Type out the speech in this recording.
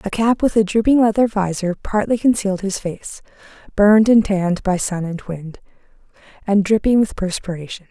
A cap with a drooping leather visor partly concealed his face, burned and tanned by sun and wind, and dripping with perspiration.